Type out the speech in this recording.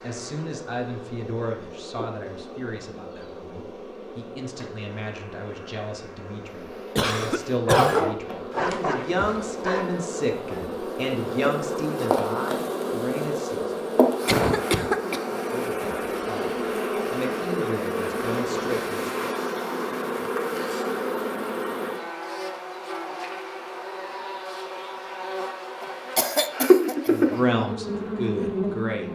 As soon as Ivan Fyodorovich saw that I was furious about that woman, he instantly imagined I was jealous of Dmitri, and I still love Dmitri. And young Steven Sitkin, and young Steven died, reign of Caesar. And the King River was going straight. Realms of good, great,